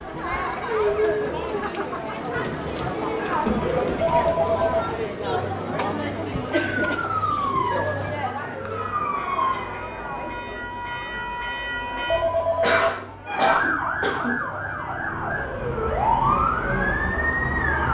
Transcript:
(no speech)